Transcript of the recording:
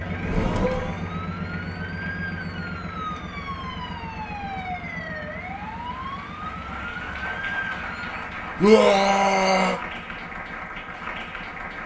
(no speech)